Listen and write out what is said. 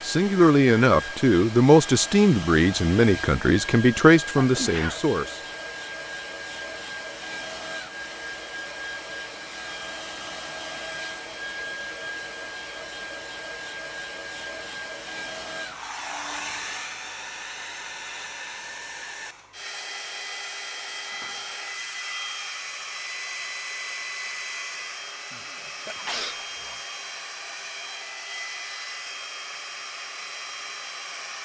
Singularly enough, too, the most esteemed breeds in many countries can be traced from the same source.